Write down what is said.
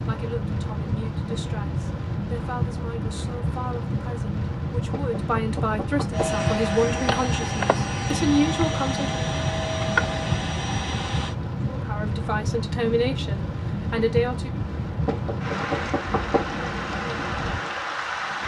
Michael looked at Tom in mute distress. Their father's mind was so far off the present, which would, by and by, thrust itself on his wandering consciousness. This unusual power of device and determination, and a day or two